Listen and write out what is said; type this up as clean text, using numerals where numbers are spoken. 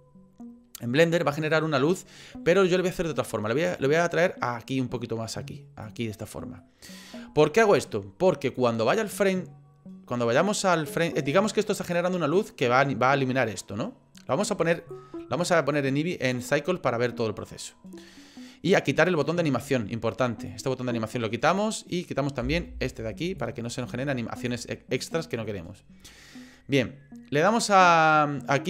En Blender va a generar una luz, pero yo lo voy a hacer de otra forma. Lo voy a traer aquí un poquito más aquí de esta forma. ¿Por qué hago esto? Porque cuando vaya al frame, cuando vayamos al frame, digamos que esto está generando una luz que va a eliminar esto, ¿no? Lo vamos a poner en Eevee, en Cycle, para ver todo el proceso. Y a quitar el botón de animación, importante. Este botón de animación lo quitamos y quitamos también este de aquí para que no se nos generen animaciones extras que no queremos. Bien, le damos aquí